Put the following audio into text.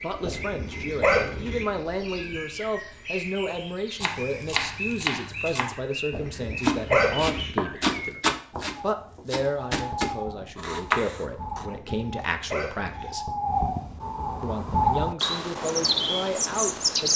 thoughtless friends jeering, and even my landlady herself has no admiration for it and excuses its presence by the circumstances that her aunt gave it to her. But there, I don't suppose I should really care for it, when it came to actual practice. A young single fellow to cry out that